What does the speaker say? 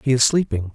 He is sleeping.